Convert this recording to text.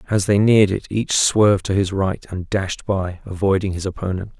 As they neared it, each swerved to his right and dashed by, avoiding his opponent.